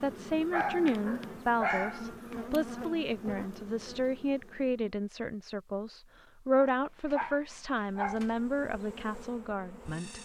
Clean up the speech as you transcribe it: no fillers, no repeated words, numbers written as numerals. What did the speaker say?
That same afternoon, Balbus, blissfully ignorant of the stir he had created in certain circles, rode out for the first time as a member of the castle guardment.